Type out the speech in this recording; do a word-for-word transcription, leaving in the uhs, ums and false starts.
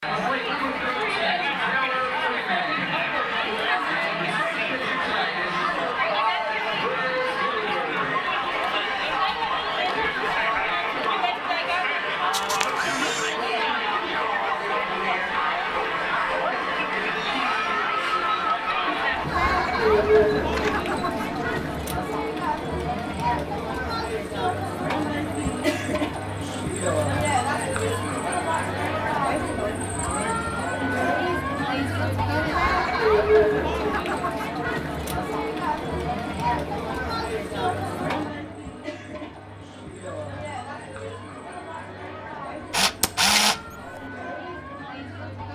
(no speech)